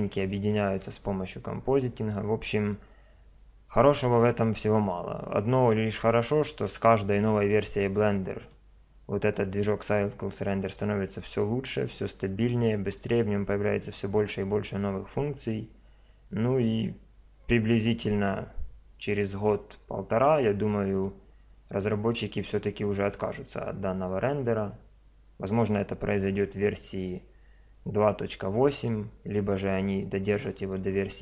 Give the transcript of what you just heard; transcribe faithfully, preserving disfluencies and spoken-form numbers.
объединяются с помощью композитинга. В общем, хорошего в этом всего мало. Одно лишь хорошо, что с каждой новой версией Blender вот этот движок Cycles Render становится все лучше, все стабильнее, быстрее, в нем появляется все больше и больше новых функций. Ну и приблизительно через год-полтора, я думаю, разработчики все-таки уже откажутся от данного рендера. Возможно, это произойдет в версии два точка восемь, либо же они додержат его до версии